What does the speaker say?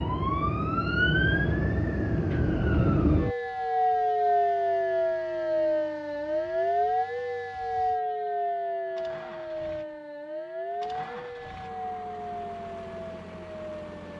(no speech)